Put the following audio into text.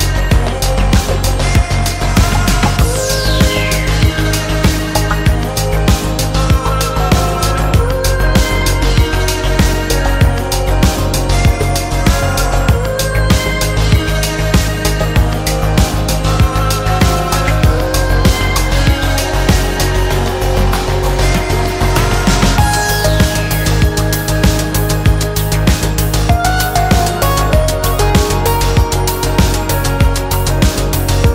(no speech)